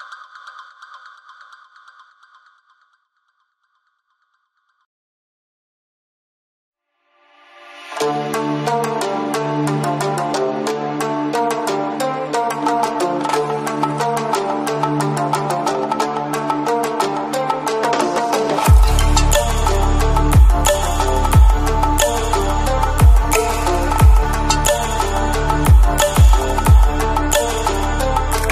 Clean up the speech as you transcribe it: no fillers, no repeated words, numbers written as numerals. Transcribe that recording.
(no speech)